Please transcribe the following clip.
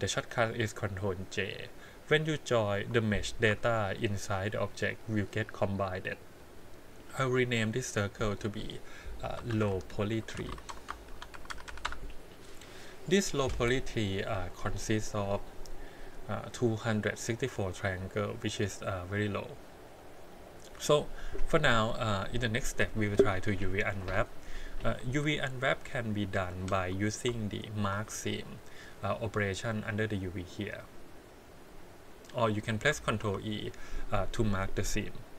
The shortcut is Ctrl+J. When you join, the mesh data inside the object will get combined. I'll rename this circle to be low poly tree. This low poly tree consists of 264 triangle, which is very low. So for now, in the next step, we will try to UV unwrap. UV unwrap can be done by using the mark seam operation under the UV here, or you can press Ctrl+E to mark the seam.